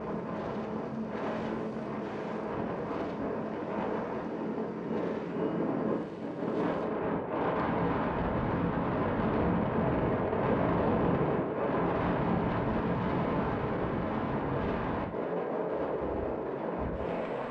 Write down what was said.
(no speech)